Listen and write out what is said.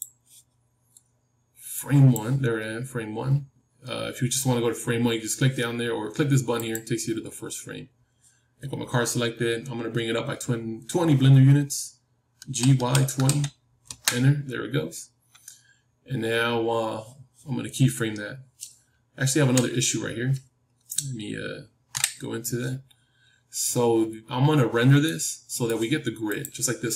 frame one. There it is, frame one. If you just want to go to frame one, you just click down there or click this button here. It takes you to the first frame. I got my car selected. I'm going to bring it up by 20 Blender units. GY20. Enter. There it goes. And now I'm going to keyframe that. I actually have another issue right here. Let me go into that. So I'm going to render this so that we get the grid, just like this.